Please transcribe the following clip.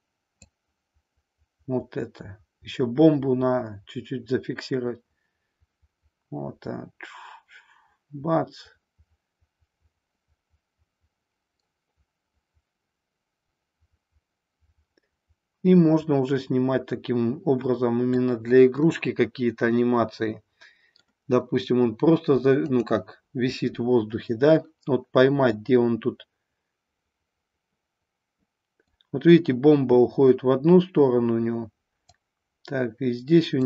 Вот это. Еще бомбу на чуть-чуть зафиксировать. Вот так. Бац. И можно уже снимать таким образом именно для игрушки какие-то анимации. Допустим, он просто, ну как, висит в воздухе, да? Вот поймать, где он тут. Вот видите, бомба уходит в одну сторону у него. Так, и здесь у него